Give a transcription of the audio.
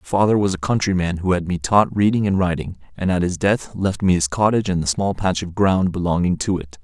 Father was a countryman who had me taught reading and writing, and at his death left me his cottage and the small patch of ground belonging to it.